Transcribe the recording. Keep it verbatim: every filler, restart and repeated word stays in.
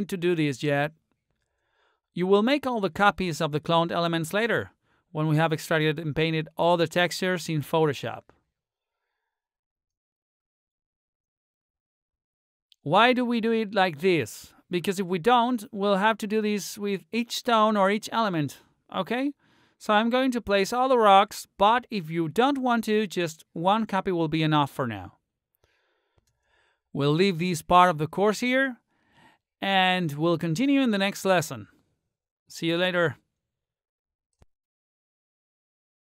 to do this yet. You will make all the copies of the cloned elements later, when we have extracted and painted all the textures in Photoshop. Why do we do it like this? Because if we don't, we'll have to do this with each stone or each element, okay? So I'm going to place all the rocks, but if you don't want to, just one copy will be enough for now. We'll leave this part of the course here, and we'll continue in the next lesson. See you later.